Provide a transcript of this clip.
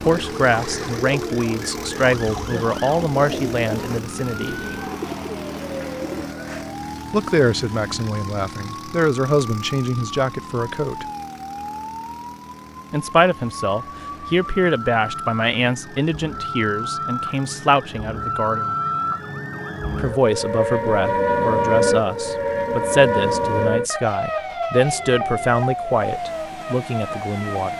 Coarse grass and rank weeds straggled over all the marshy land in the vicinity. "Look there," said Maximilian, laughing. "There is her husband changing his jacket for a coat." In spite of himself, he appeared abashed by my aunt's indigent tears and came slouching out of the garden. Her voice above her breath or address us, but said this to the night sky, then stood profoundly quiet, looking at the gloomy water.